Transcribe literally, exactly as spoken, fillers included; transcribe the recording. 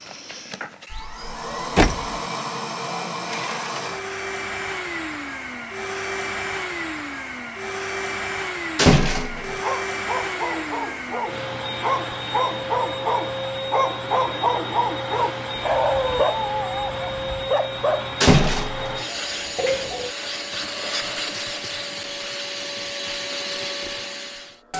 (no speech)